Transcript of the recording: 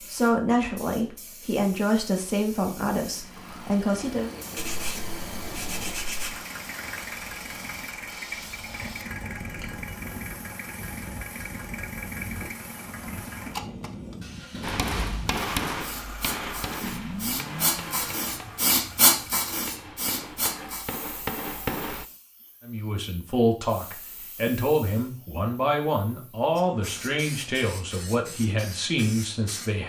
So naturally, he enjoys the same from others and considers He was in full talk, and told him, one by one, all the strange tales of what he had seen since they